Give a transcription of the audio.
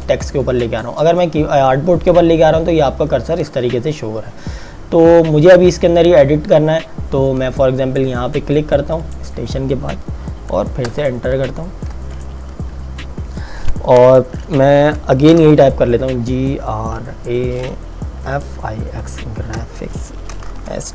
Text के ऊपर लेके आ रहा हूँ। अगर मैं आर्टबोर्ड के ऊपर लेके आ रहा हूँ तो ये आपका कर्सर इस तरीके से शो हो रहा है। तो मुझे अभी इसके अंदर ये एडिट करना है, तो मैं फॉर एग्जांपल यहाँ पे क्लिक करता हूँ स्टेशन के बाद और फिर से एंटर करता हूँ और मैं अगेन यही टाइप कर लेता हूँ GRAFIX ग्राफिक्स